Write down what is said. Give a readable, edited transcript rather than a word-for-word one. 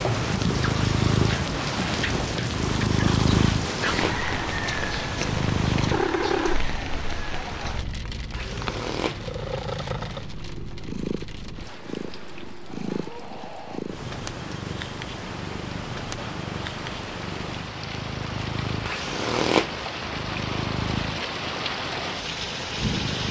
(no speech)